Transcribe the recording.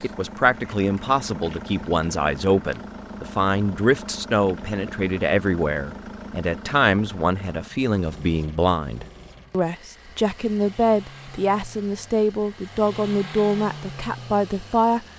It was practically impossible to keep one's eyes open. The fine drift snow penetrated everywhere, and at times one had a feeling of being blind. Rest. Jack in the bed, the ass in the stable, the dog on the doormat, the cat by the fire.